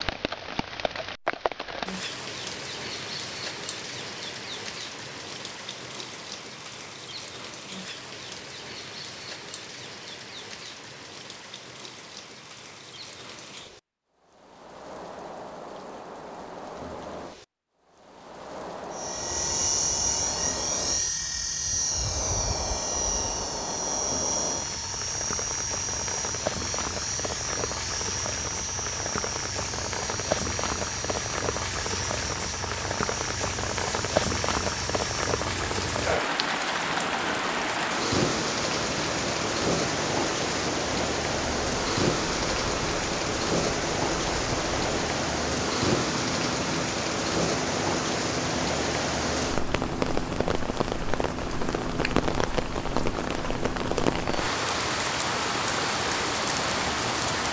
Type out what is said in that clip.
(no speech)